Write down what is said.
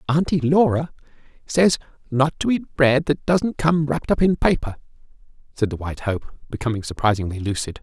Auntie Laura says not to eat bread that doesn't come wrapped up in paper," said the White Hope, becoming surprisingly lucid.